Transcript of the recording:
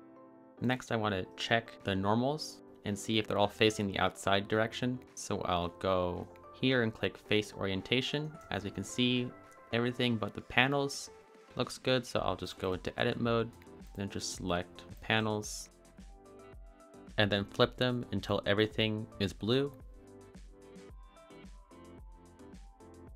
Next, I want to check the normals and see if they're all facing the outside direction. So I'll go here and click face orientation. As we can see, everything but the panels looks good. So I'll just go into edit mode, then just select panels and then flip them until everything is blue.